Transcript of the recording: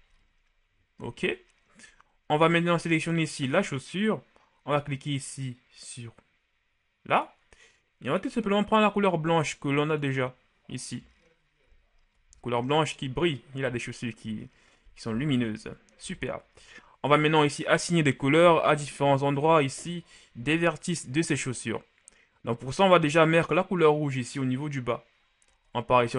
OK. On va maintenant sélectionner ici la chaussure. On va cliquer ici sur là. Et on va tout simplement prendre la couleur blanche que l'on a déjà ici. Couleur blanche qui brille. Il a des chaussures qui sont lumineuses. Super. On va maintenant ici assigner des couleurs à différents endroits ici des vertices de ces chaussures. Donc pour ça, on va déjà mettre la couleur rouge ici au niveau du bas. On part ici